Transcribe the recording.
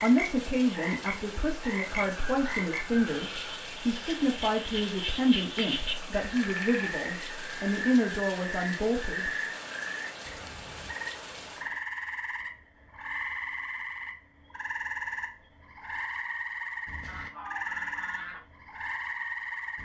On this occasion, after twisting the card twice in his fingers, he signified to his attendant imp that he was visible, and the inner door was unbolted.